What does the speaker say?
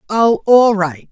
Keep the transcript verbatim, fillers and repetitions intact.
Oh, all right.